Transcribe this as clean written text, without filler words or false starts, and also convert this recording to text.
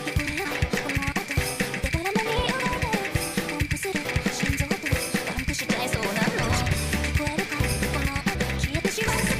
(no speech)